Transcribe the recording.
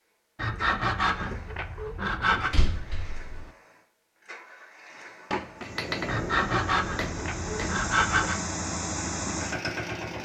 (no speech)